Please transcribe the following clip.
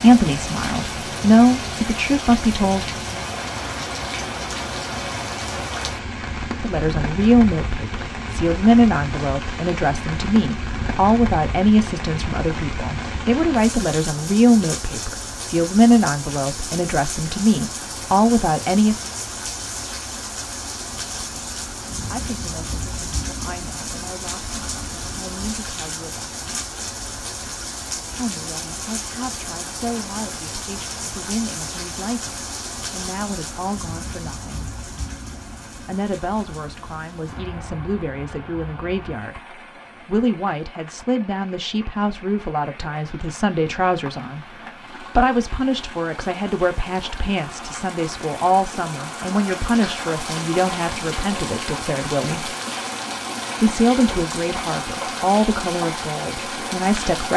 Anthony smiled. No, but the truth must be told. The letters on real notepaper, sealed in an envelope, and addressed them to me, all without any assistance from other people. They were to write the letters on real notepaper, seal them in an envelope, and address them to me, all without any I think the most important people I know when I lost myself, and I mean to tell you about them. Tell me, Ray, I have tried so hard these patients to win Anthony's liking, and now it has all gone for nothing. Annetta Bell's worst crime was eating some blueberries that grew in the graveyard. Willie White had slid down the sheep house roof a lot of times with his Sunday trousers on. But I was punished for it because I had to wear patched pants to Sunday school all summer, and when you're punished for a thing, you don't have to repent of it, declared Willie. We sailed into a great harbor, all the color of gold, and I stepped right